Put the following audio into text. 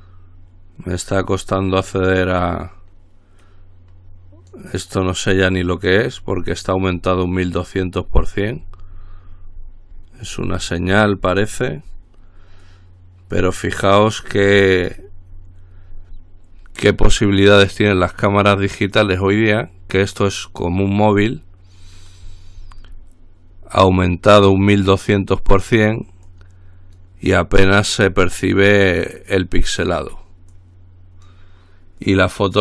Me está costando acceder a... Esto no sé ya ni lo que es, porque está aumentado un 1200%. Es una señal, parece. Pero fijaos qué posibilidades tienen las cámaras digitales hoy día, que esto es como un móvil aumentado un 1200% y apenas se percibe el pixelado. Y la foto